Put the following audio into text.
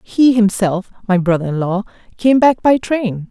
He himself, my brother-in-law, came back by train.